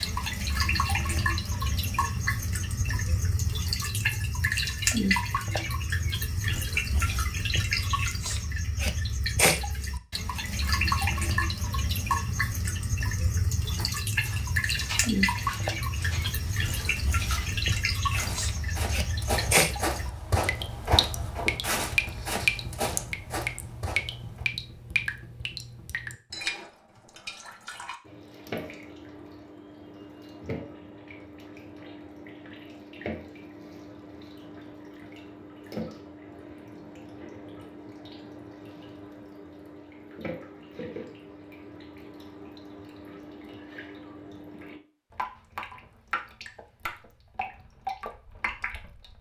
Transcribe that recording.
(no speech)